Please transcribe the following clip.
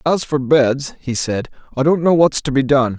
"As for beds," he said, "I don't know what's to be done.